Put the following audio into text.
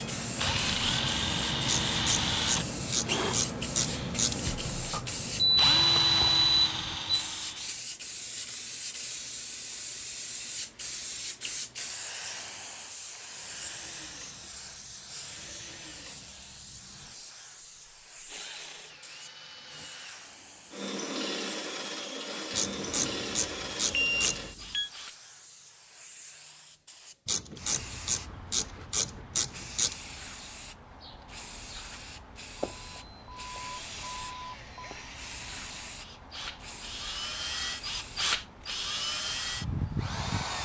(no speech)